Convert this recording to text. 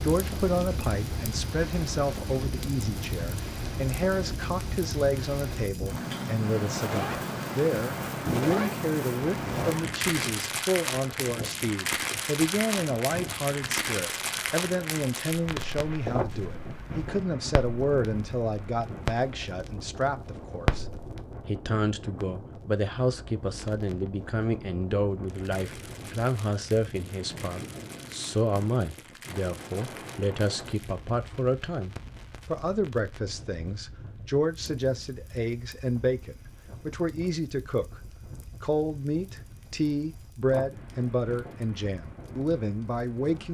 George put on a pipe and spread himself over the easy chair, and Harris cocked his legs on the table and lit a cigar. There, the wind carried a whiff from the cheeses full onto our steed. They began in a light-hearted spirit, evidently intending to show me how to do it. He couldn't have said a word until I'd got the bag shut and strapped, of course. He turned to go, but the housekeeper, suddenly becoming endowed with life, flung herself in his palm. So am I. Therefore, let us keep apart for a time. For other breakfast things, George suggested eggs and bacon, which were easy to cook, cold meat, tea, bread and butter and jam, living by waking